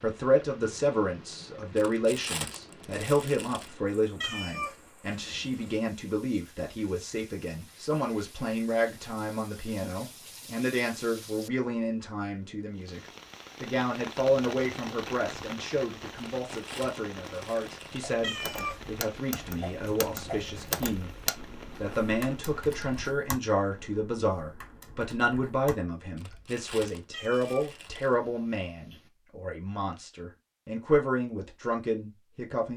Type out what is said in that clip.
Her threat of the severance of their relations had held him up for a little time, and she began to believe that he was safe again. Someone was playing ragtime on the piano, and the dancers were wheeling in time to the music. The gown had fallen away from her breast and showed the convulsive fluttering of her heart. She said, "It hath reached me, O auspicious king, that the man took the trencher and jar to the bazaar, but none would buy them of him. This was a terrible, terrible man, or a monster." And quivering with drunken, hiccoughing